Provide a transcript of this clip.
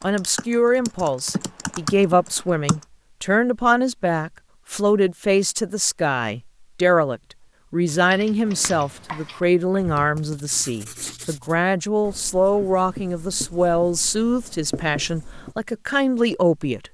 An obscure impulse, he gave up swimming, turned upon his back, floated face to the sky, derelict, resigning himself to the cradling arms of the sea. The gradual, slow rocking of the swells soothed his passion like a kindly opiate.